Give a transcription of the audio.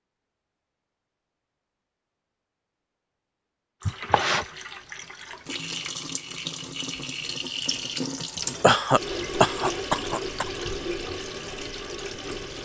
(no speech)